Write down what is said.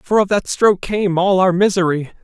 For of that stroke came all our misery.